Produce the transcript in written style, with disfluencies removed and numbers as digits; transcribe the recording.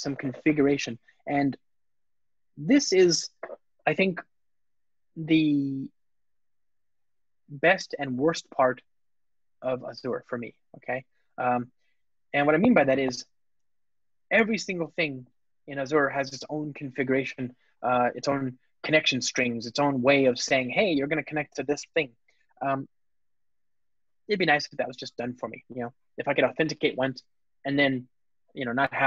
some configuration. And this is, I think, the best and worst part of Azure for me, okay? And what I mean by that is every single thing in Azure has its own configuration, its own connection strings, its own way of saying, hey, you're going to connect to this thing. It'd be nice if that was just done for me, you know, if I could authenticate once and then, you know, not have